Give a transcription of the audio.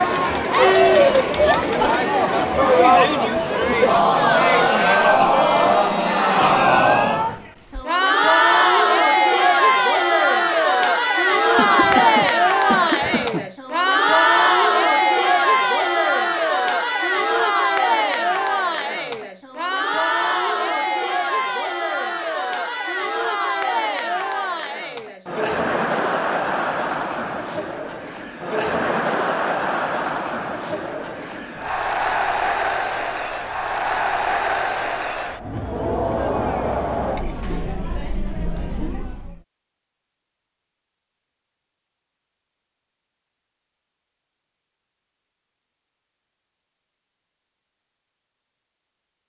(no speech)